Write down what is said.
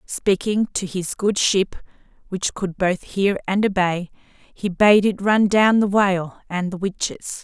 Speaking to his good ship, which could both hear and obey, he bade it run down the whale and the witches.